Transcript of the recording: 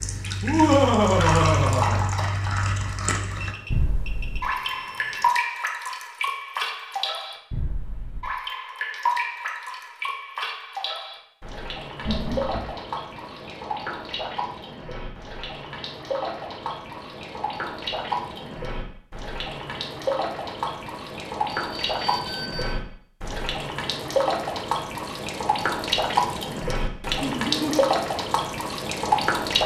(no speech)